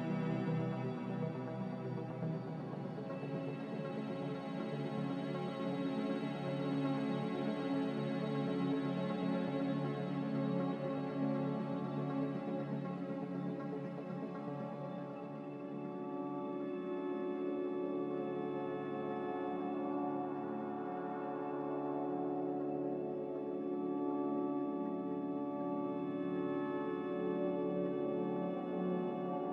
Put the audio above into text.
(no speech)